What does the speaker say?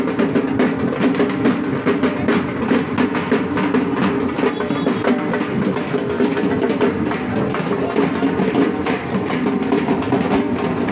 (no speech)